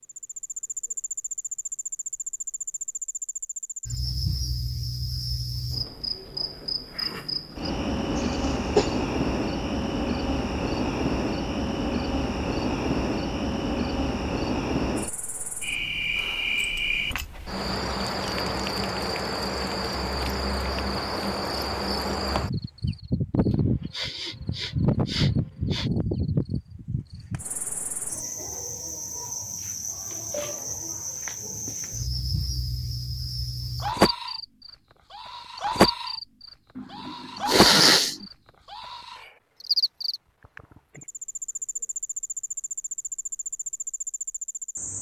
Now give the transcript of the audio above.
(no speech)